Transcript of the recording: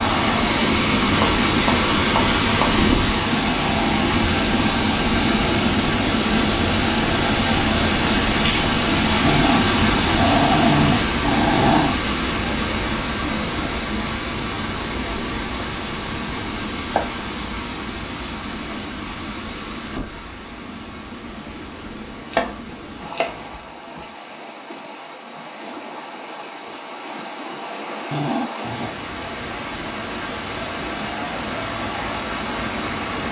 (no speech)